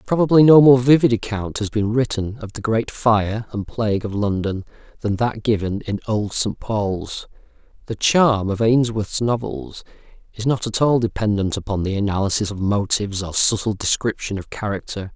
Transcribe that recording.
Probably no more vivid account has been written of the Great Fire and Plague of London than that given in Old St. Paul's. The charm of Ainsworth's novels is not at all dependent upon the analysis of motives or subtle description of character.